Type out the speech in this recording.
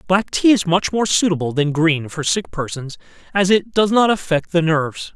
Black tea is much more suitable than green for sick persons, as it does not affect the nerves.